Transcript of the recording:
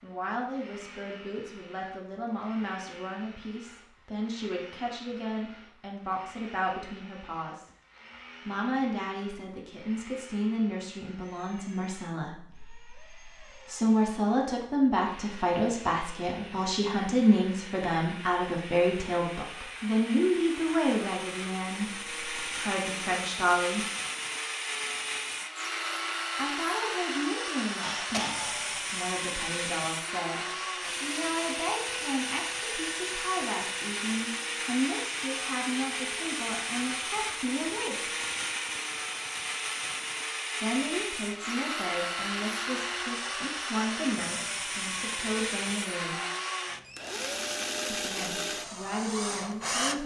and while they whispered, Boots would let the little Mama Mouse run a piece, then she would catch it again and box it about between her paws. Mama and Daddy said the kittens could stay in the nursery and belong to Marcella. So Marcella took them back to Fido's basket while she hunted names for them out of a fairy tale book. "Then you lead the way, Raggedy Man," cried the French dolly. "I thought I heard you doing last night," one of the tiny dolls said. "You know, I begged for an extra piece of pie last evening, and Mistress had me at the table and it kept me awake." Then they placed in their beds and Mistress kissed each one good night and tiptoed from the room. Raggedy Ann